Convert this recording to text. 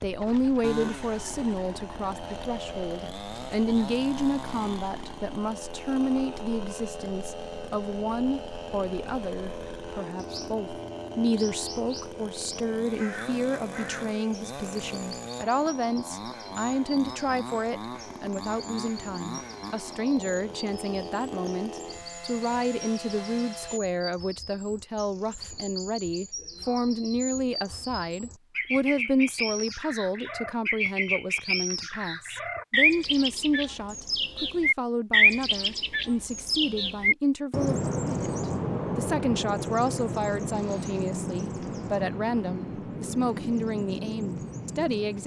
They only waited for a signal to cross the threshold and engage in a combat that must terminate the existence of one or the other, perhaps both. Neither spoke or stirred in fear of betraying his position. At all events, I intend to try for it, and without losing time. A stranger, chancing at that moment to ride into the rude square of which the Hotel Rough and Ready formed nearly a side, would have been sorely puzzled to comprehend what was coming to pass. Then came a single shot, quickly followed by another, and succeeded by an interval of quiet. The second shots were also fired simultaneously, but at random, the smoke hindering the aim. Steady